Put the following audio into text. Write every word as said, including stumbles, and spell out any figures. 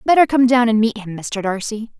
Better come down and meet him, Mister Darcy.